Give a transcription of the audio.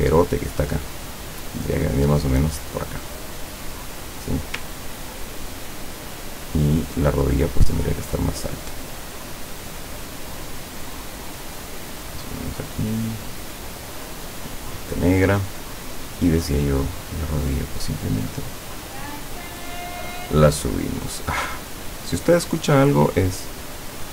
agujerote que está acá. Tendría que venir más o menos por acá, ¿sí? Y la rodilla pues tendría que estar más alta. Aquí, parte negra, y decía yo, la rodilla pues simplemente la subimos. Si usted escucha algo es